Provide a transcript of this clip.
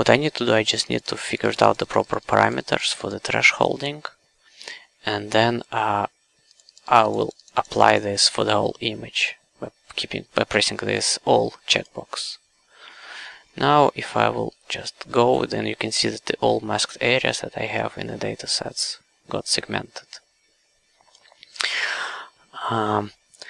What I need to do, I just need to figure out the proper parameters for the thresholding, and then I will apply this for the whole image by pressing this all checkbox. Now if I will just go, then you can see that all masked areas that I have in the datasets got segmented.